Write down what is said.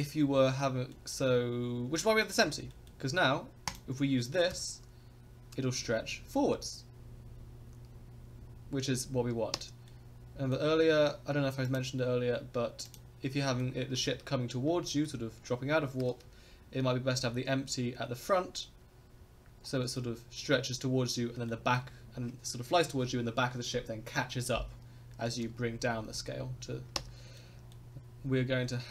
if you were having, so, which is why we have this empty, because now, if we use this, it'll stretch forwards, which is what we want. And earlier, I don't know if I mentioned it earlier, but if you're having the ship coming towards you, sort of dropping out of warp, it might be best to have the empty at the front, so it sort of stretches towards you, and then the back, and sort of flies towards you, and the back of the ship then catches up as you bring down the scale to. We're going to